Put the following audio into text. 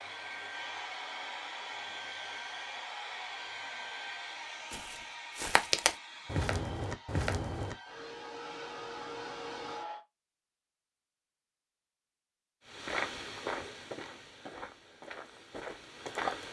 (no speech)